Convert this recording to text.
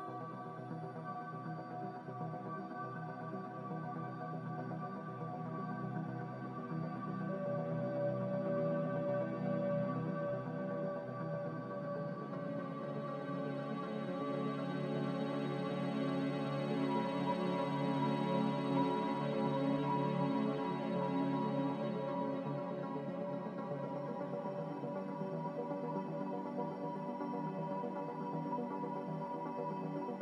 (no speech)